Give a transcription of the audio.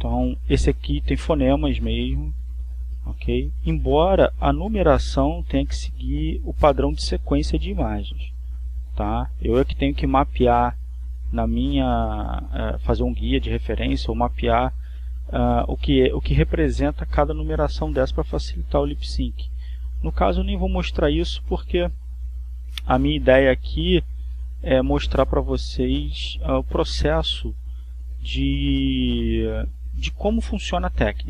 Então, esse aqui tem fonemas mesmo, ok? Embora a numeração tenha que seguir o padrão de sequência de imagens, tá? Eu é que tenho que mapear na minha, fazer um guia de referência ou mapear o que representa cada numeração dessa para facilitar o lip sync. No caso eu nem vou mostrar isso porque a minha ideia aqui é mostrar para vocês o processo de como funciona a técnica.